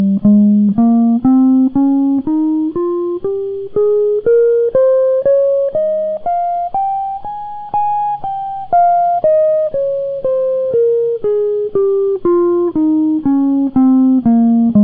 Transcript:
(no speech)